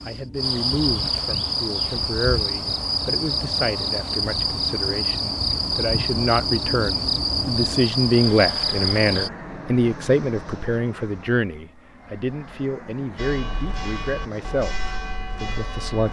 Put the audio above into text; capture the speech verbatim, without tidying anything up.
I had been removed from school temporarily, but it was decided after much consideration that I should not return, the decision being left in a manner. In the excitement of preparing for the journey, I didn't feel any very deep regret myself. With the